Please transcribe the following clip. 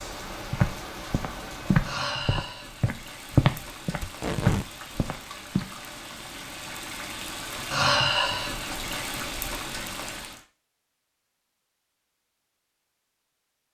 (no speech)